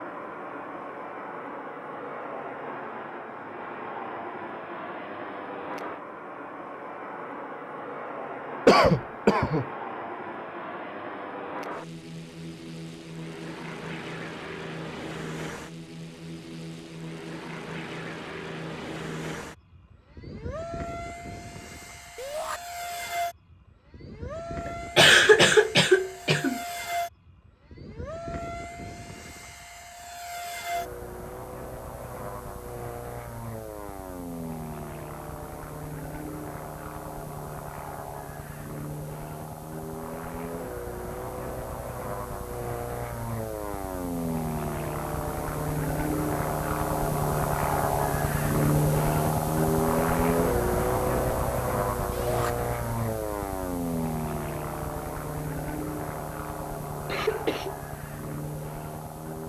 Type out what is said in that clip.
(no speech)